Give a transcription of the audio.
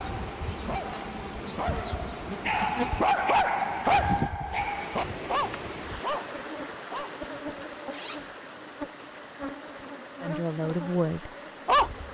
Under a load of wood.